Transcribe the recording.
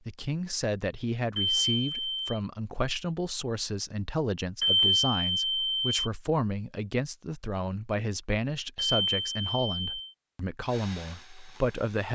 The king said that he had received from unquestionable sources intelligence of designs which were forming against the throne by his banished subjects in Holland, Mac Callum More, but of the